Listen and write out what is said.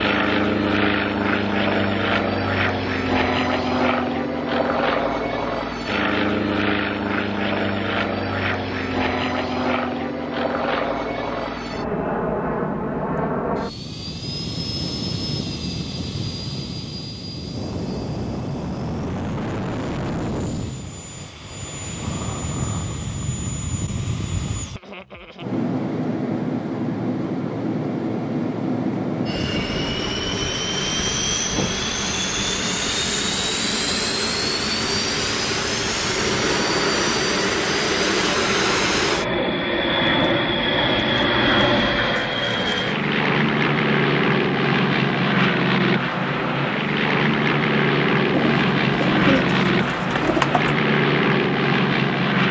(no speech)